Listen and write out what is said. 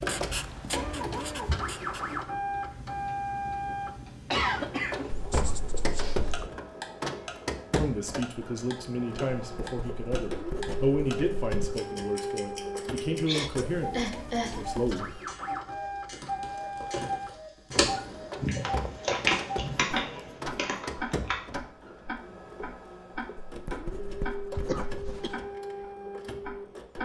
Hung this speech with his lips many times before he could utter it. But when he did find spoken words for it, he came to him coherently, so slowly.